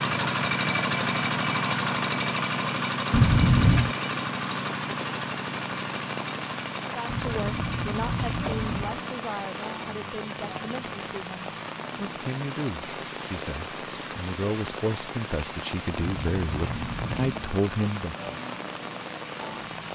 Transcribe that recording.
Would not have seemed less desirable had it been detrimental to him. What can you do? She said, and the girl was forced to confess that she could do very little. I told him the